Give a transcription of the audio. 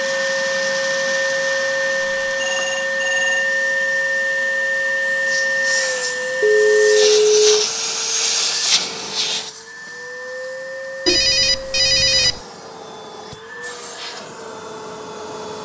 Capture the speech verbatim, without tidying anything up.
(no speech)